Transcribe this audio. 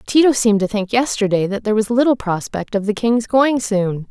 Tito seemed to think yesterday that there was little prospect of the king's going soon.